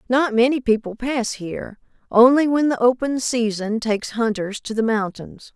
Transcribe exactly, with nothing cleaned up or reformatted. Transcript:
Not many people pass here, only when the open season takes hunters to the mountains.